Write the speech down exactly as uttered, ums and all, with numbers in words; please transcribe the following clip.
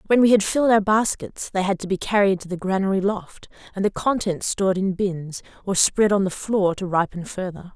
When we had filled our baskets, they had to be carried to the granary loft, and the contents stored in bins or spread on the floor to ripen further.